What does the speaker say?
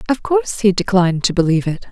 Of course he declined to believe it.